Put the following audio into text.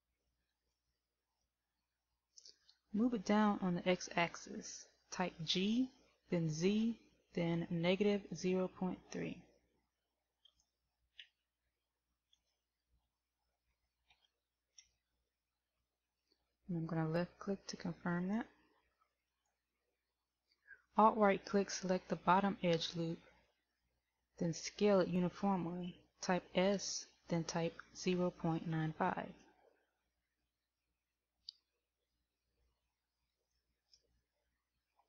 Move it down on the x-axis. Type G, then Z, then negative 0.3. And I'm going to left click to confirm that. Alt right click, select the bottom edge loop, then scale it uniformly. Type S, then type 0.95.